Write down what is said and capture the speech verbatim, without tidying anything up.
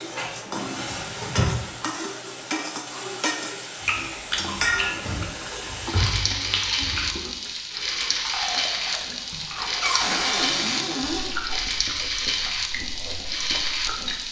(no speech)